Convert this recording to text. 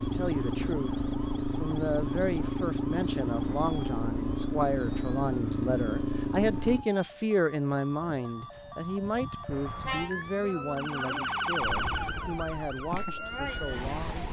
To tell you the truth, from the very first mention of Long John in Squire Trelawney's letter, I had taken a fear in my mind that he might prove to be the very one-legged sailor whom I had watched for so long